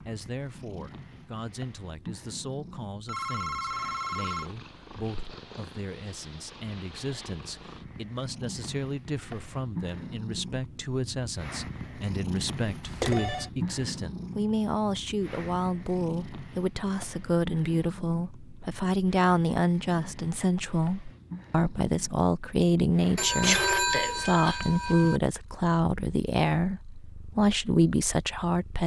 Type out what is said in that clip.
As therefore, God's intellect is the sole cause of things, namely, both of their essence and existence, it must necessarily differ from them in respect to its essence and in respect to its existence. We may all shoot a wild bull that would toss the good and beautiful by fighting down the unjust and sensual, or by this all-creating nature, soft and fluid as a cloud or the air. Why should we be such hard